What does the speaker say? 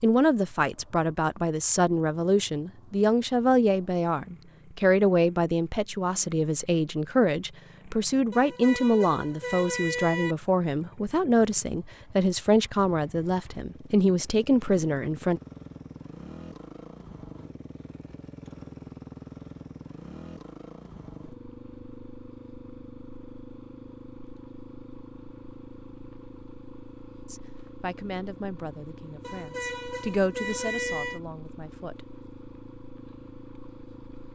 In one of the fights brought about by this sudden revolution, the young Chevalier Bayard, carried away by the impetuosity of his age and courage, pursued right into Milan the foes he was driving before him, without noticing that his French comrades had left him, and he was taken prisoner in front. By command of my brother, the King of France, to go to the said assault along with my foot.